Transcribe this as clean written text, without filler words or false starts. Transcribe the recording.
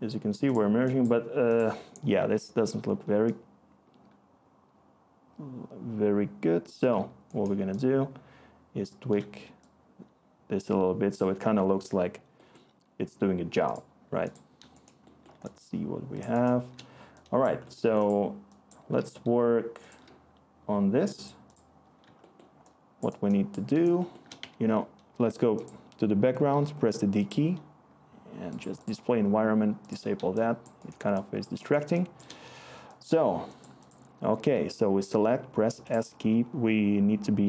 As you can see, we're merging, but yeah, this doesn't look very good. So what we're gonna do is tweak this a little bit so it kind of looks like it's doing a job, right? Let's see what we have. All right, so let's work on this. What we need to do, you know, let's go to the background, press the D key, and just display environment, disable that. It kind of is distracting. So, okay, so we select, press S key. We need to be